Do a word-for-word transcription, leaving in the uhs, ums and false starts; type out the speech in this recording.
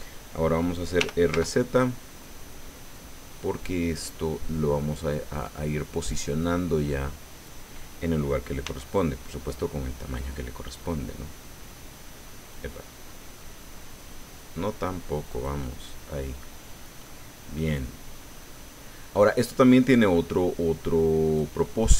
Ahora vamos a hacer R Z, porque esto lo vamos a, a, a ir posicionando ya en el lugar que le corresponde, por supuesto con el tamaño que le corresponde, ¿no? Epa. No tampoco, vamos, ahí. Bien. Ahora, esto también tiene otro, otro propósito.